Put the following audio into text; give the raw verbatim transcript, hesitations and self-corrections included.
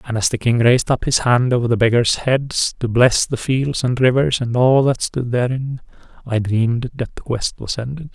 And as the king raised up his hand over the beggars' heads to bless the fields and rivers and all that stood therein, I dreamed that the quest was ended.